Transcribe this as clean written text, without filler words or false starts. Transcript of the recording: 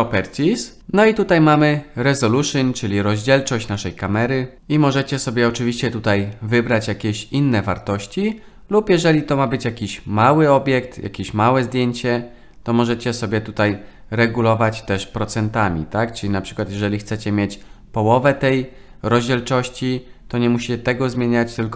Properties. No i tutaj mamy Resolution, czyli rozdzielczość naszej kamery i możecie sobie oczywiście tutaj wybrać jakieś inne wartości lub jeżeli to ma być jakiś mały obiekt, jakieś małe zdjęcie, to możecie sobie tutaj regulować też procentami, tak? Czyli na przykład jeżeli chcecie mieć połowę tej rozdzielczości, to nie musicie tego zmieniać, tylko